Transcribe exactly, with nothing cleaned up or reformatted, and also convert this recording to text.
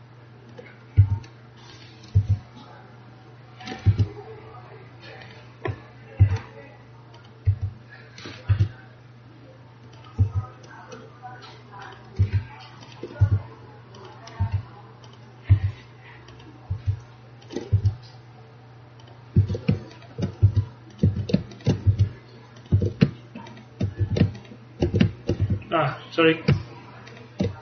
Ah, sorry.